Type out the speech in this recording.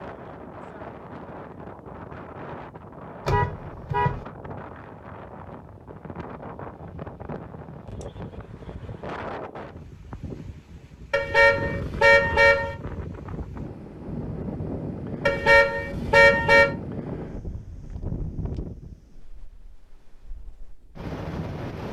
(no speech)